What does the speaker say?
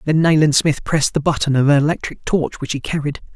Then Nayland Smith pressed the button of an electric torch which he carried.